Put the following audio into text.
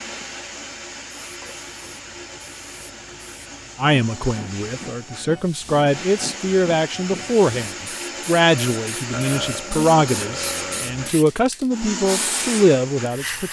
I am acquainted with are to circumscribe its sphere of action beforehand, gradually to diminish its prerogatives, and to accustom the people to live without its protection.